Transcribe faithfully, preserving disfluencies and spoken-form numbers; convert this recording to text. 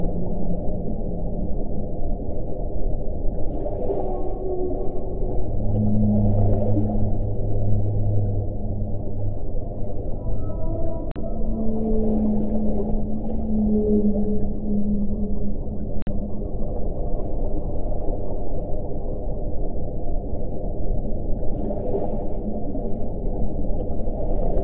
(no speech)